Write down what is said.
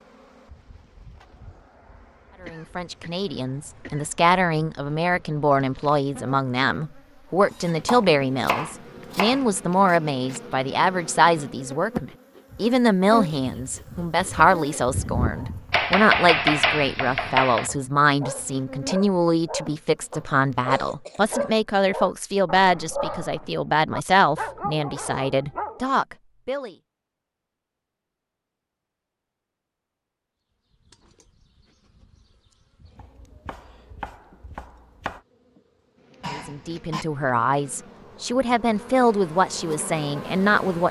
French Canadians and the scattering of American-born employees among them, who worked in the Tilbury mills, Nan was the more amazed by the average size of these workmen. Even the mill hands, whom Bess Harley so scorned, were not like these great rough fellows whose minds seemed continually to be fixed upon battle. Mustn't make other folks feel bad just because I feel bad myself, Nan decided. Doc, Billy. Gazing deep into her eyes, she would have been filled with what she was saying and not with what